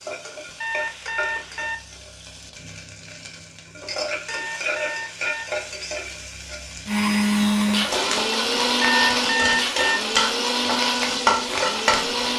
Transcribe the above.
(no speech)